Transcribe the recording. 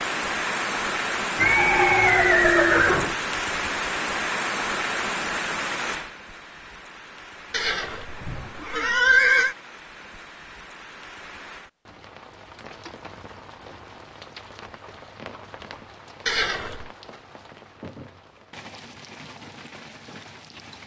(no speech)